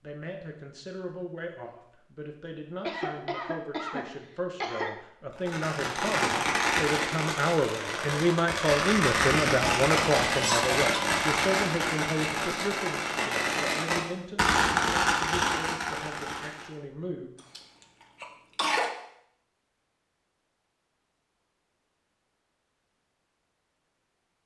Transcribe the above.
They meant a considerable way off, but if they did not find the culverts they should first go, a thing not uncommon, they would come our way, and we might fall in with them about 1 o'clock and have a rest. Your servant has been told to put your things together, but many Minton to have them actually moved.